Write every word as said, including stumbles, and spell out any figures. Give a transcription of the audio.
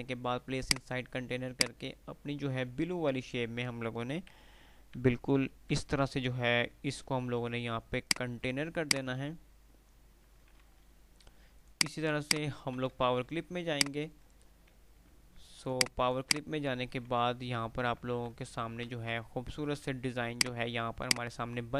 के बाद place inside container करके अपनी जो है ब्लू वाली शेप में हम लोगों ने बिल्कुल इस तरह से जो है इसको हम लोगों ने यहाँ पे कंटेनर कर देना है। इसी तरह से हम लोग पावर क्लिप में जाएंगे। सो पावर क्लिप में जाने के बाद यहाँ पर आप लोगों के सामने जो है खूबसूरत से डिज़ाइन जो है यहाँ पर हमारे सामने बन